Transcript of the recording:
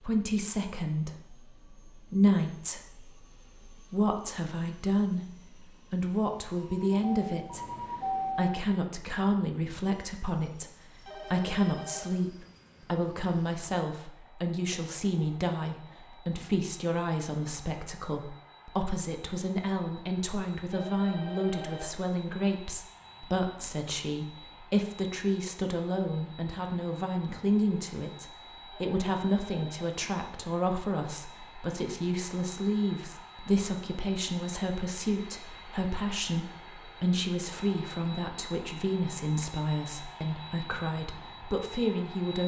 22nd Night. What have I done, and what will be the end of it? I cannot calmly reflect upon it. I cannot sleep. I will come myself, and you shall see me die, and feast your eyes on the spectacle. Opposite was an elm entwined with a vine loaded with swelling grapes. But, said she, if the tree stood alone and had no vine clinging to it, it would have nothing to attract or offer us but its useless leaves. This occupation was her pursuit, her passion, and she was free from that which Venus inspires. Then I cried, but fearing he would